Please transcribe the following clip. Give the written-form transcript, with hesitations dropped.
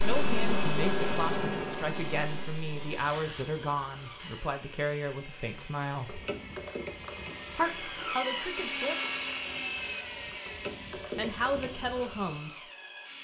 No hand can make the clock which will strike again for me the hours that are gone, replied the carrier with a faint smile. Hark, how the crickets chirp, and how the kettle hums.